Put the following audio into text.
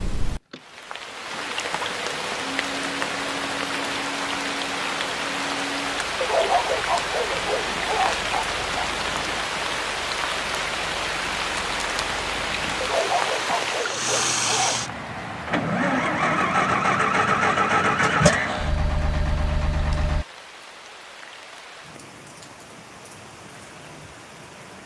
(no speech)